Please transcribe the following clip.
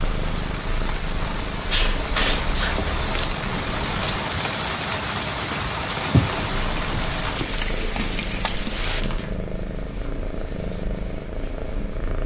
(no speech)